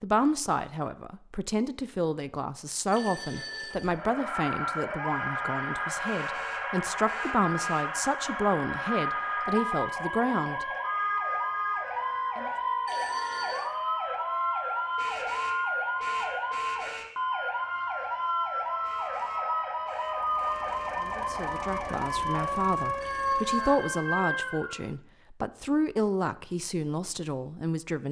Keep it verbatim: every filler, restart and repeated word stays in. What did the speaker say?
The Barmecide, however, pretended to fill their glasses so often that my brother feigned that the wine had gone into his head, and struck the Barmecide such a blow on the head that he fell to the ground. Silver drachmas from our father, which he thought was a large fortune, but through ill luck he soon lost it all and was driven